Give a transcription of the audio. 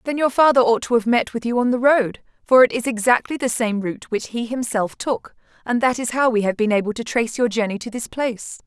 Then your father ought to have met with you on the road, for it is exactly the same route which he himself took, and that is how we have been able to trace your journey to this place."